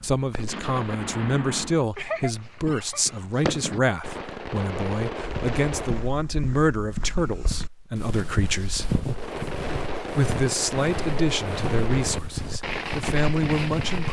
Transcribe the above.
Some of his comrades remember still his bursts of righteous wrath when a boy against the wanton murder of turtles and other creatures. With this slight addition to their resources, the family were much improved.